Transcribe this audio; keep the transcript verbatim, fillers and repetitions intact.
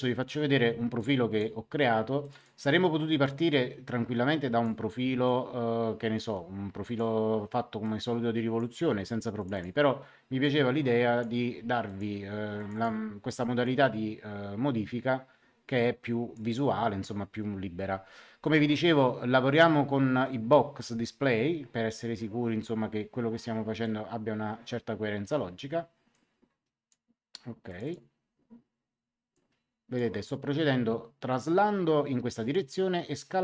vi faccio vedere un profilo che ho creato. Saremmo potuti partire tranquillamente da un profilo, eh, che ne so, un profilo fatto come solito di rivoluzione senza problemi, però mi piaceva l'idea di darvi eh, la, questa modalità di eh, modifica che è più visuale, insomma più libera. Come vi dicevo, lavoriamo con i box display per essere sicuri, insomma, che quello che stiamo facendo abbia una certa coerenza logica. Ok. Vedete, sto procedendo traslando in questa direzione e scalando